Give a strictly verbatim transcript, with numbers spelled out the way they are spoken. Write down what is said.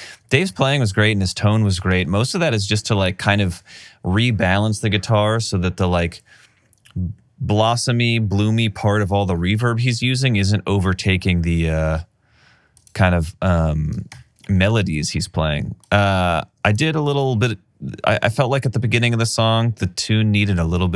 Dave's playing was great and his tone was great. Most of that is just to like kind of rebalance the guitar so that the like blossomy, bloomy part of all the reverb he's using isn't overtaking the uh, kind of um, melodies he's playing. Uh, I did a little bit, I, I felt like at the beginning of the song, the tune needed a little bit